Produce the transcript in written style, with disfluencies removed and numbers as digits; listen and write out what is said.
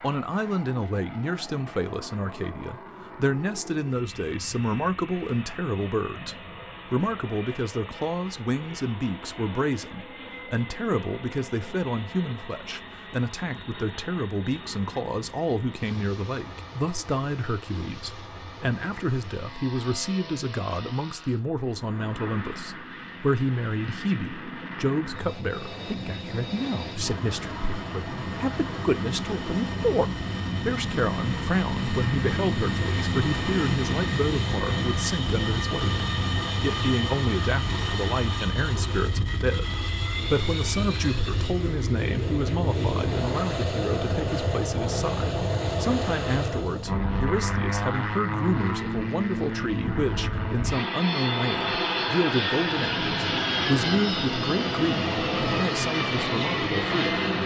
On an island in a lake near Stymphalus in Arcadia, there nested in those days some remarkable and terrible birds. Remarkable because their claws, wings, and beaks were brazen, and terrible because they fed on human flesh and attacked with their terrible beaks and claws all who came near the lake. Thus died Hercules, and after his death he was received as a god amongst the immortals on Mount Olympus, where he married Hebe, Jove's cupbearer. "I think I hear it now," said Mr. Pickwick. "Have the goodness to open the door." Fierce Charon frowned when he beheld Hercules, for he feared his light boat of bark would sink under his weight, it being only adapted for the light and airy spirits of the dead. But when the son of Jupiter told him his name, he was mollified and allowed the hero to take his place at his side. Some time afterwards, Eurystheus, having heard rumors of a wonderful tree which, in some unknown land, yielded golden apples, was moved with great grief to catch sight of this remarkable fruit.